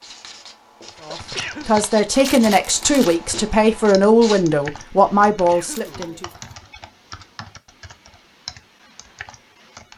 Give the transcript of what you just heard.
Because they're taking the next 2 weeks to pay for an old window, what my balls slipped into.